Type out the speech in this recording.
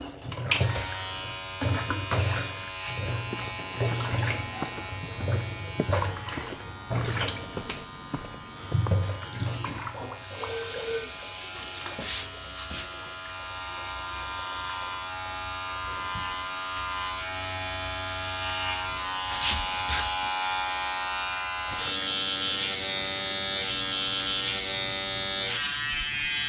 (no speech)